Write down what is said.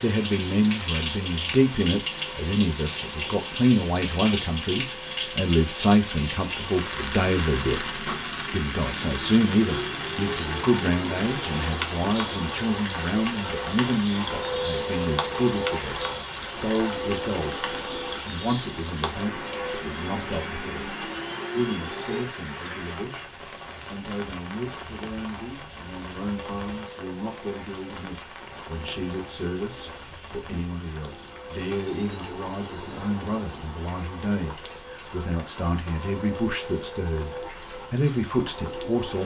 There have been men who had been as deep in it as any of us that have got clean away to other countries and lived safe and comfortable to the day of their death. Didn't die so soon either. Lived to a good round age and had wives and children around them that never knew but had been as good as the best. Gold was gold, and once it was in the banks, it was lumped up with it. Women were scarce in regular bush, and though they were nursed for their own goods and on their own farms, will not get a girl to knit when she's at service for anybody else. Dare even to ride with her own brothers in the light of day, without starting at every bush that stirred, at every footstep, horse or